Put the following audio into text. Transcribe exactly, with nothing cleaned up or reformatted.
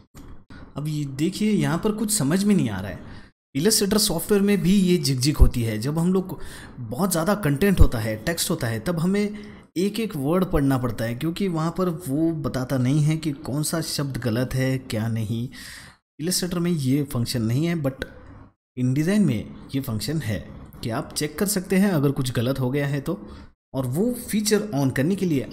अब ये देखिए यहाँ पर कुछ समझ में नहीं आ रहा है। इलस्ट्रेटर सॉफ्टवेयर में भी ये झिकझिक होती है। जब हम लोग बहुत ज़्यादा कंटेंट होता है, टेक्स्ट होता है, तब हमें एक एक वर्ड पढ़ना पड़ता है, क्योंकि वहाँ पर वो बताता नहीं है कि कौन सा शब्द गलत है क्या नहीं। इलस्ट्रेटर में ये फंक्शन नहीं है, बट इनडिज़ाइन में ये फंक्शन है कि आप चेक कर सकते हैं अगर कुछ गलत हो गया है तो। और वो फीचर ऑन करने के लिए